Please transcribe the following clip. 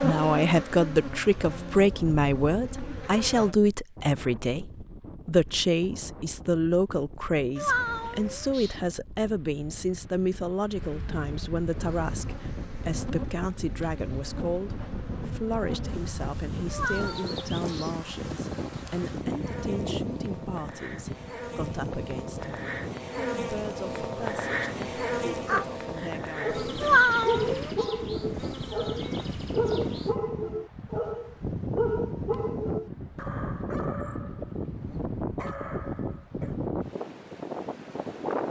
Now I have got the trick of breaking my word, I shall do it every day. The chase is the local craze, and so it has ever been since the mythological times when the Tarasque, as the county dragon was called, flourished himself and his tail in the town marshes, and entertained shooting parties, got up against very birds of passage that flew off from their gardens.